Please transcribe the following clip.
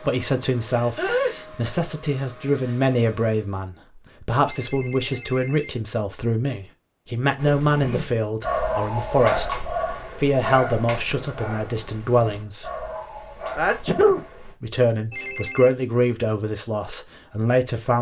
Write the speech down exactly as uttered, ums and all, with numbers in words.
But he said to himself, "Necessity has driven many a brave man. Perhaps this one wishes to enrich himself through me." He met no man in the field or in the forest. Fear held them all shut up in their distant dwellings. Returning, was greatly grieved over this loss, and later found